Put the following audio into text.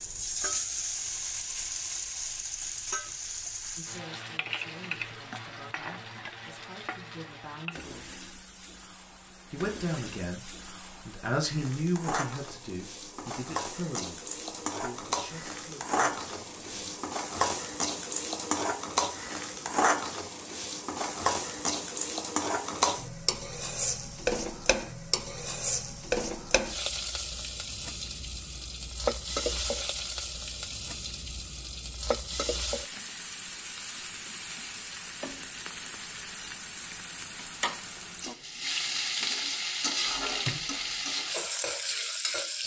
Interesting story there, Mr. Bogart. His heart could give a bound to it. He went down again, and as he knew what he had to do, he did it thoroughly, before he could just close himself